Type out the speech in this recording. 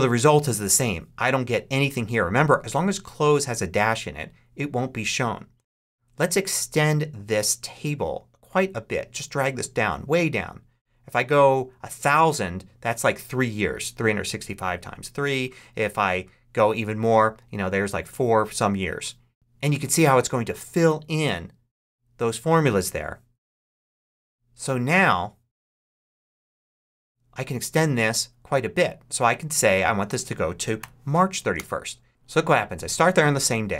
The result is the same. I don't get anything here. Remember, as long as close has a dash in it, it won't be shown. Let's extend this table quite a bit. Just drag this down, way down. If I go 1,000, that's like 3 years. 365 times 3. If I go even more, there's like 4 some years. And you can see how it's going to fill in those formulas there. So now I can extend this quite a bit. So I can say I want this to go to March 31st. So look what happens. I start there on the same day.